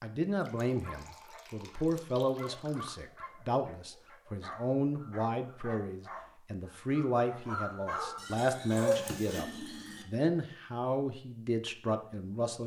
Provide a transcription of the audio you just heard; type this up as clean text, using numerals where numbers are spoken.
I did not blame him, for the poor fellow was homesick, doubtless, for his own wide prairies and the free life he had lost. Last managed to get up. Then how he did strut and rustle